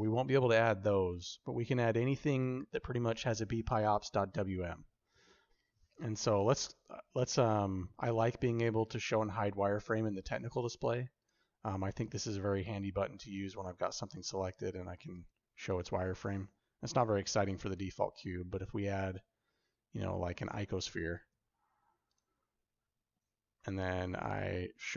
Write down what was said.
We won't be able to add those, but we can add anything that pretty much has a bpyops.wm. And so I like being able to show and hide wireframe in the technical display. I think this is a very handy button to use when I've got something selected and I can show its wireframe. It's not very exciting for the default cube, but if we add, like an icosphere, and then I show